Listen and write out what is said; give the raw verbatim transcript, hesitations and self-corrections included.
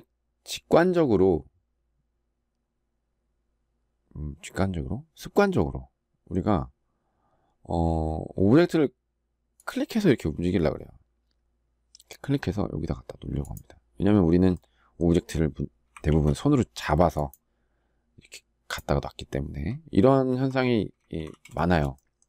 직관적으로 음, 직관적으로? 습관적으로 우리가 어, 오브젝트를 클릭해서 이렇게 움직이려고 그래요. 클릭해서 여기다 갖다 놓으려고 합니다. 왜냐면 우리는 오브젝트를 대부분 손으로 잡아서 이렇게 갖다가 놨기 때문에 이런 현상이 많아요.